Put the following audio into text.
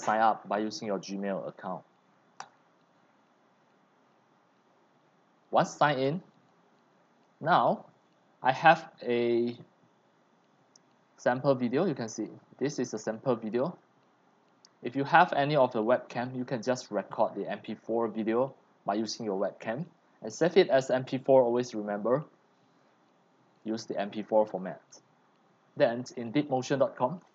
sign up by using your Gmail account. Once signed in, now I have a sample video. You can see this is a sample video. If you have any of the webcam, you can just record the MP4 video by using your webcam and save it as MP4. Always remember, use the MP4 format. Then in Dipmotion.com,